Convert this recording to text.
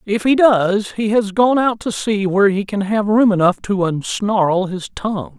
If he does, he has gone out to see where he can have room enough to unsnarl his tongue.